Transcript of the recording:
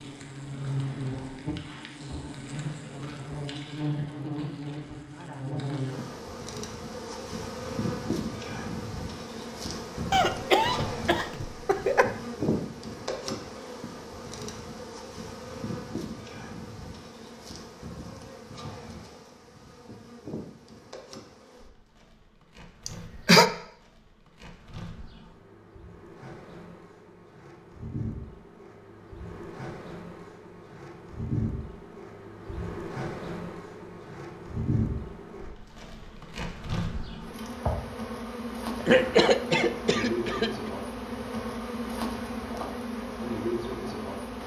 (no speech)